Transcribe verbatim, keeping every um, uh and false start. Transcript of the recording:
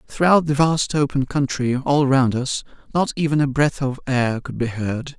Throughout the vast open country all around us, not even a breath of air could be heard.